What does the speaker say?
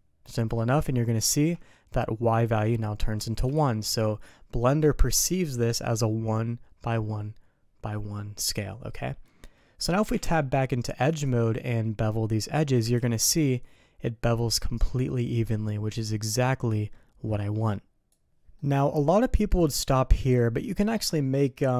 Simple enough, and you're going to see that Y value now turns into 1. So Blender perceives this as a 1 by 1 by 1 scale, okay? So now if we tab back into edge mode and bevel these edges, you're going to see it bevels completely evenly, which is exactly what I want. Now, a lot of people would stop here, but you can actually make